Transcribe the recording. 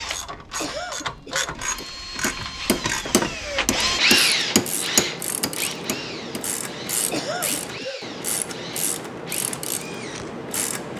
(no speech)